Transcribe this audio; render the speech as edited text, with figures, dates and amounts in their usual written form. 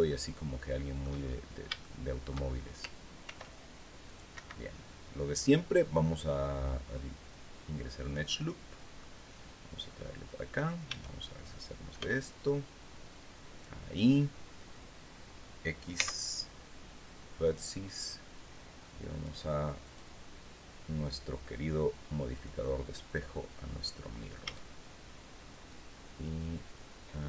y así como que alguien muy de automóviles. Bien, lo de siempre, vamos a ingresar un edge loop, vamos a traerlo para acá, vamos a deshacernos de esto, ahí, X vertices, y vamos a nuestro querido modificador de espejo, a nuestro mirror, y